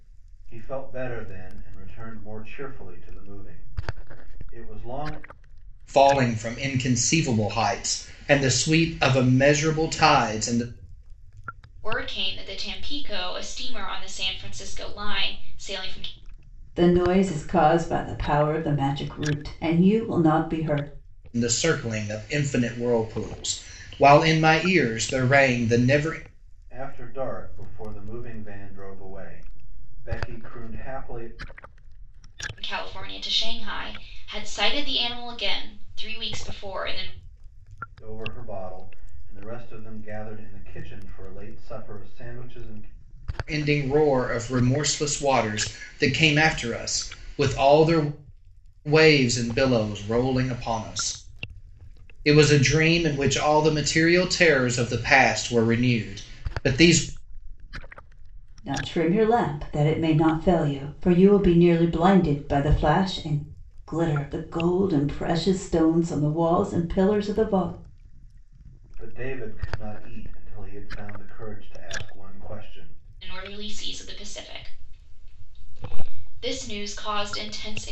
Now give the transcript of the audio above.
He felt better then and returned more cheerfully to the moving. It was long falling from inconceivable heights, and the sweep of immeasurable tides and the word came that the Tampico, a steamer on the San Francisco line, sailing from... The noise is caused by the power of the magic root, and you will not be hurt. The circling of infinite whirlpools, while in my ears there rang the never... After dark, before the moving van drove away, Becky crooned happily... California to Shanghai, had sighted the animal again 3 weeks before, and then... over her bottle, and the rest of them gathered in the kitchen for a late supper of sandwiches and... ending roar of remorseless waters that came after us, with all their waves and billows rolling upon us. It was a dream in which all the material terrors of the past were renewed, but these... Now trim your lamp, that it may not fail you, for you will be nearly blinded by the flash and glitter of the gold and precious stones on the walls and pillars of the vault. But David could not eat until he had found the courage to ask one question. The northerly seas of the Pacific. This news caused intense